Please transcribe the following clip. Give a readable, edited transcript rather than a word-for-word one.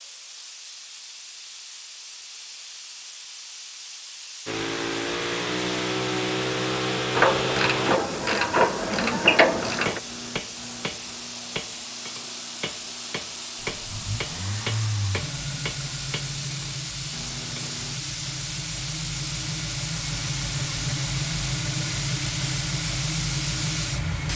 (no speech)